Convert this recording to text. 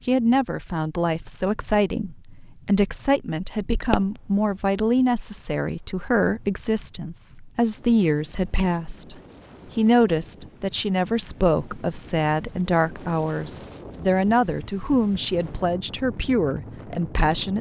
He had never found life so exciting, and excitement had become more vitally necessary to her existence as the years had passed. He noticed that she never spoke of sad and dark hours. There another to whom she had pledged her pure and passionate